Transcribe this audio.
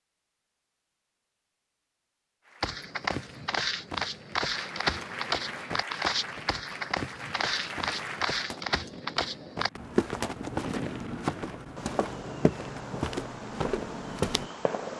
(no speech)